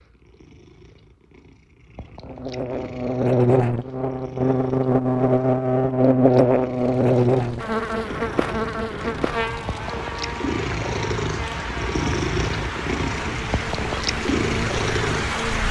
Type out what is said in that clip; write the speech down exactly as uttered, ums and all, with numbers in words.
(no speech)